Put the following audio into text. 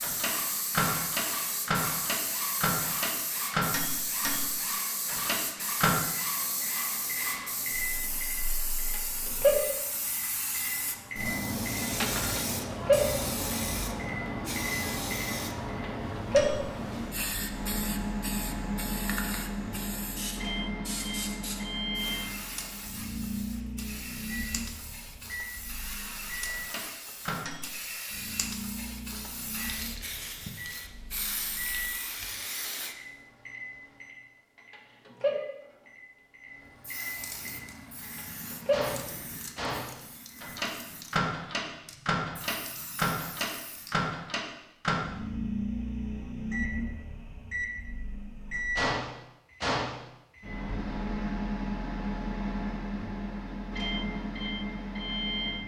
(no speech)